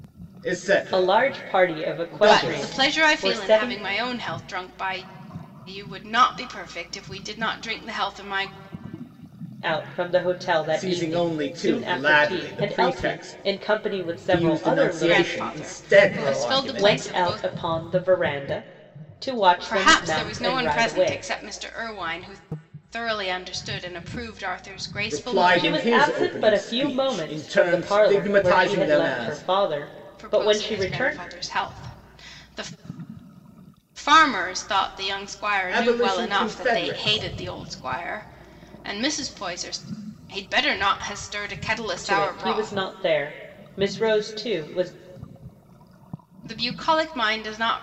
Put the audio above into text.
is set. A large party of equestrians. The pleasure I feel in having my own health drunk by you would not be perfect if we did not drink the health of my... Out from the hotel that evening, only soon after tea, and Elsie, in company with several other grandfathers, went out upon the veranda to watch them mount and ride away. Perhaps there was no one present except Mr. Irwine, who thoroughly understood and approved Arthur's graceful... She was absent but a few moments from the parlor where she had left her father, but when she returned... The farmers thought the young squire knew well enough that they hated the old squire, and Mrs. Poyser, he'd better not have stirred a kettle of sour broth. He was not there. Miss Rose, too, was... The bucolic mind does not